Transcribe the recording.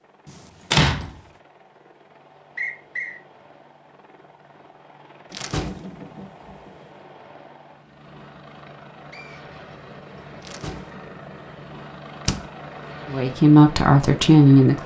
Boy, he came up to Arthur Channing in the